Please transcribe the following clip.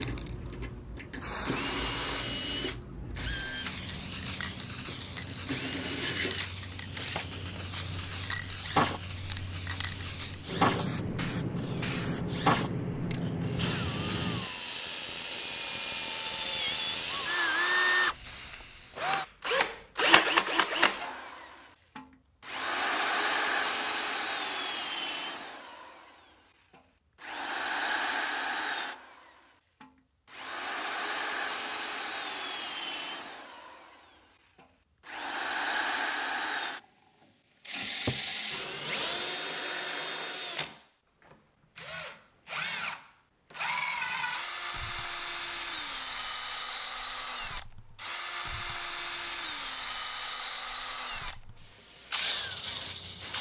(no speech)